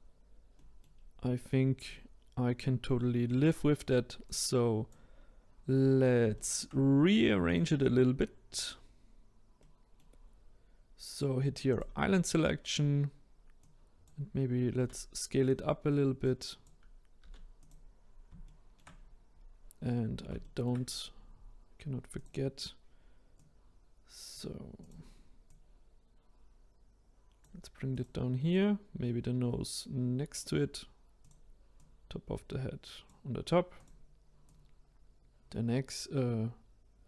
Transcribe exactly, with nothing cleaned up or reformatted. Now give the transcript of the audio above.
I think I can totally live with that. So let's rearrange it a little bit. So hit here island selection, and maybe let's scale it up a little bit. And I don't, cannot forget. So let's bring it down here. Maybe the nose next to it. Top of the head on the top. The next, uh,